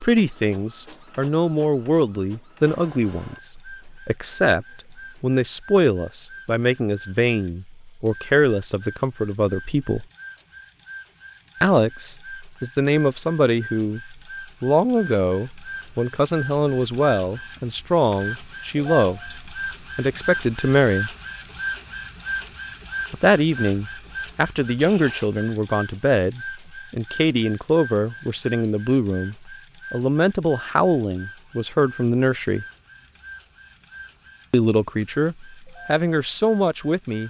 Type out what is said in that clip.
Pretty things are no more worldly than ugly ones, except when they spoil us by making us vain or careless of the comfort of other people. Alex is the name of somebody who, long ago, when Cousin Helen was well and strong, she loved and expected to marry. But that evening, after the younger children were gone to bed, and Katie and Clover were sitting in the blue room, a lamentable howling was heard from the nursery. The little creature, having her so much with me,